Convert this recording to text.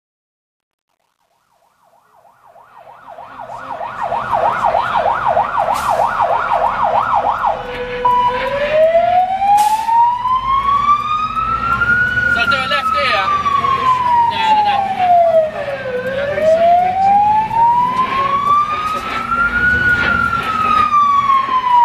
(no speech)